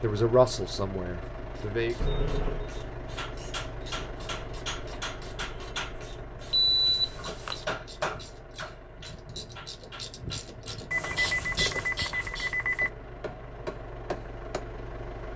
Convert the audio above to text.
There was a rustle somewhere. The vehicle.